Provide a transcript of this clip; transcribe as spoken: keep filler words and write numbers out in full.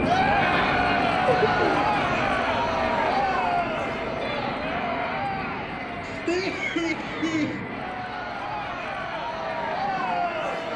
(no speech)